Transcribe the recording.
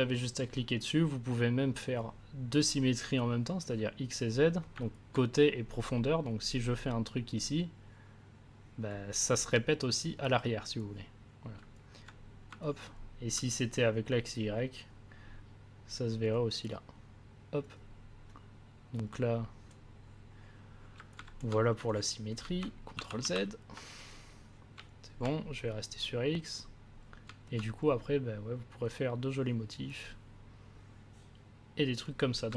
Vous avez juste à cliquer dessus. Vous pouvez même faire 2 symétries en même temps, c'est-à-dire X et Z, donc côté et profondeur. Donc si je fais un truc ici, ça se répète aussi à l'arrière si vous voulez. Voilà. Hop. Et si c'était avec l'axe Y, ça se verrait aussi là. Hop. Donc là, voilà pour la symétrie. CTRL Z. C'est bon, je vais rester sur X. Et du coup après, ouais, vous pourrez faire de jolis motifs. Et des trucs comme ça.